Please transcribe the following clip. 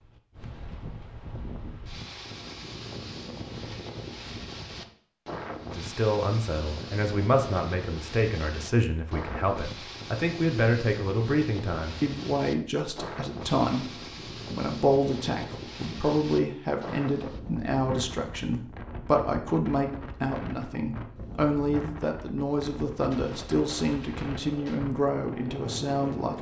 Is still unsettled, and as we must not make a mistake in our decision if we can help it, I think we had better take a little breathing time. Give way just at a time when a bold attack would probably have ended in our destruction. But I could make out nothing, only that the noise of the thunder still seemed to continue and grow into a sound like